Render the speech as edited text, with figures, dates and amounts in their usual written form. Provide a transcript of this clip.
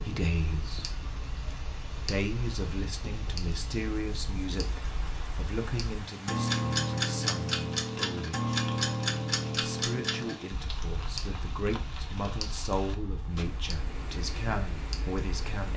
Days of listening to mysterious music, of looking into mysteries of sound and foliage, spiritual intercourse with the great mother soul of nature, with his candle,